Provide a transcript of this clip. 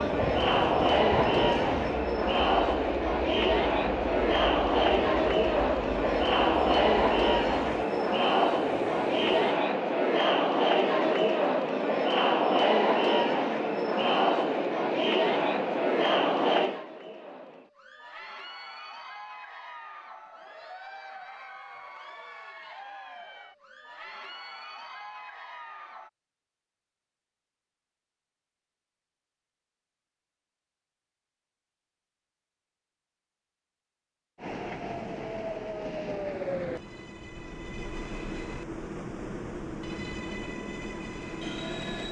(no speech)